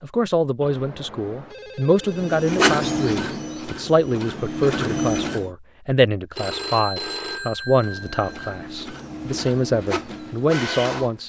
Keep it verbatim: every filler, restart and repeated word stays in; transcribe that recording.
Of course, all the boys went to school, and most of them got into class three, but Slightly was put first into class four, and then into class five. Class one is the top class. The same as ever, and Wendy saw at once.